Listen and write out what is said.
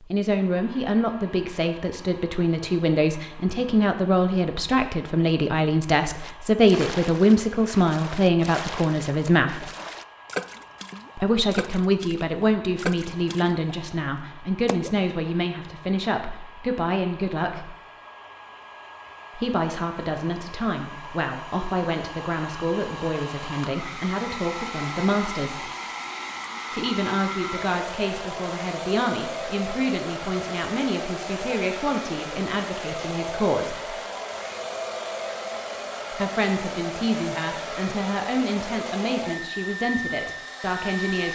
In his own room he unlocked the big safe that stood between the two windows, and taking out the roll he had abstracted from Lady Eileen's desk, surveyed it with a whimsical smile playing about the corners of his mouth. "I wish I could come with you, but it won't do for me to leave London just now, and goodness knows where you may have to finish up. Goodbye and good luck." He buys half a dozen at a time. Well, off I went to the grammar school that the boy was attending, and had a talk with one of the masters. He even argued the guard's case before the head of the army, imprudently pointing out many of his superior qualities in advocating his cause. Her friends had been teasing her, and to her own intense amazement she resented it. Dark engineers